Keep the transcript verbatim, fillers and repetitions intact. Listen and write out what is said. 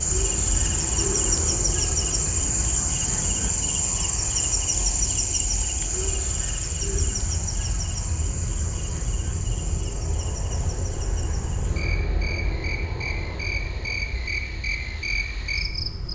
(no speech)